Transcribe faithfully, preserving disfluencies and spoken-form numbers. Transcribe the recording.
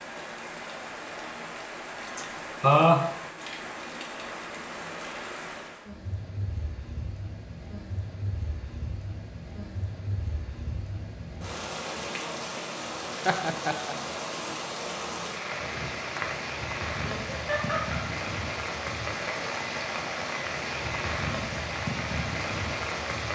Uh,